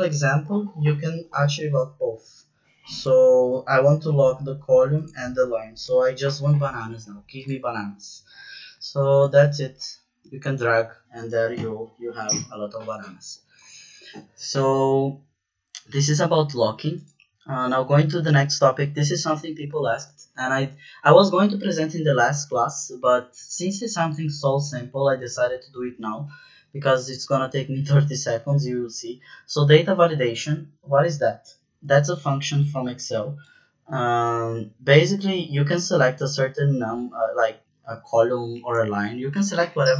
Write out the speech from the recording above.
example, you can achieve both. So I want to lock the column and the line. So I just want bananas now. Give me bananas. So that's it. You can drag, and there you have a lot of bananas. So this is about locking. Now going to the next topic. This is something people asked, and I was going to present in the last class, but since it's something so simple, I decided to do it now because it's gonna take me 30 seconds. You will see. So data validation, what is that? That's a function from Excel. Basically, you can select a certain like a column or a line. You can select whatever